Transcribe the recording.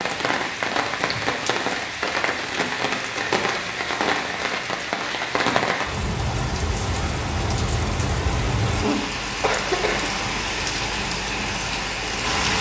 (no speech)